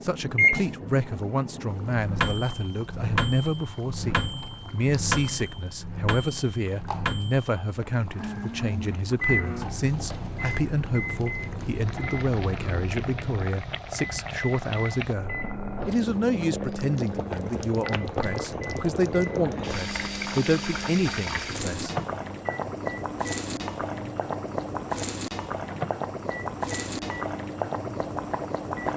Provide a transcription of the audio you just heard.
Such a complete wreck of a once strong man as the latter looked I had never before seen. Mere seasickness, however severe, could never have accounted for the change in his appearance, since, happy and hopeful, he entered the railway carriage at Victoria 6 short hours ago. It is of no use pretending to them that you are on the press, because they don't want the press. They don't think anything is the press.